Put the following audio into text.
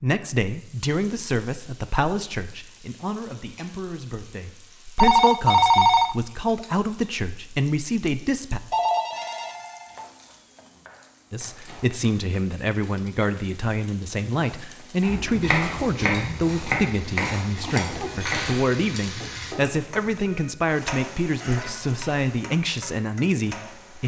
Next day, during the service at the palace church in honor of the emperor's birthday, Prince Volkonsky was called out of the church and received a dispatch. It seemed to him that everyone regarded the Italian in the same light, and he treated him cordially, though with dignity and restraint. Toward evening, as if everything conspired to make Petersburg society anxious and uneasy, a